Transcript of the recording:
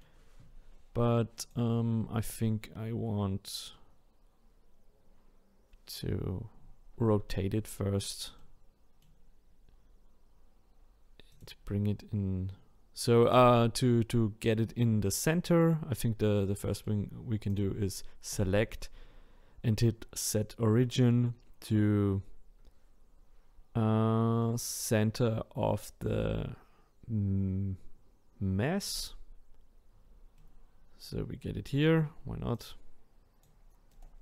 But I think I want to rotate it first and bring it in. So to get it in the center, I think the first thing we can do is select and hit set origin to center of the mesh. So we get it here, why not?